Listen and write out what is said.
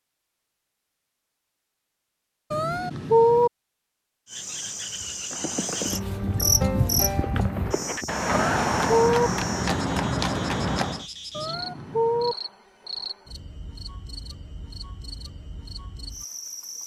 (no speech)